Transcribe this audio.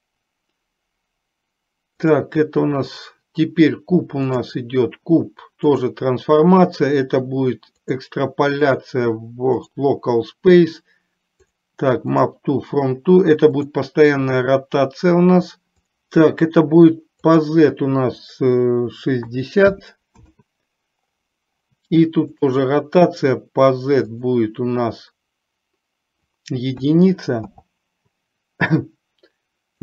Так, это у нас теперь куб у нас идет. Куб тоже трансформация. Это будет экстраполяция в Word Local Space. Так, map to from to. Это будет постоянная ротация у нас. Так, это будет по Z у нас 60. И тут тоже ротация по Z будет у нас единица.